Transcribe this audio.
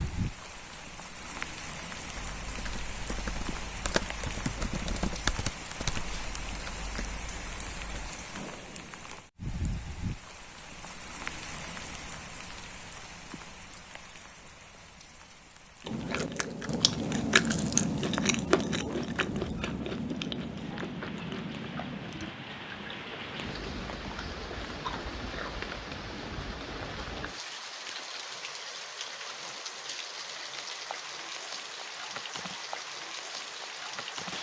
(no speech)